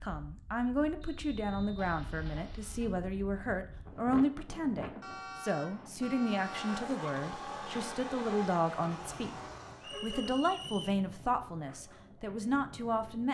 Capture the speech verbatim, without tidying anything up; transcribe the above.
Come, I'm going to put you down on the ground for a minute to see whether you were hurt or only pretending. So, suiting the action to the word, she stood the little dog on its feet, with a delightful vein of thoughtfulness that was not too often met